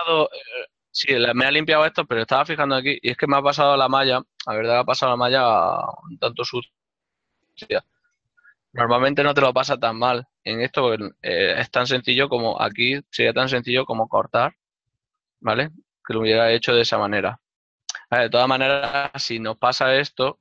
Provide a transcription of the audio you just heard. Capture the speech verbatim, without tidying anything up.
Sí, la, me ha limpiado esto, pero estaba fijando aquí y es que me ha pasado la malla. La verdad, ha pasado la malla un tanto sucia. Normalmente no te lo pasa tan mal. En esto eh, es tan sencillo como aquí, sería tan sencillo como cortar, ¿vale? Que lo hubiera hecho de esa manera. Vale, de todas maneras, si nos pasa esto,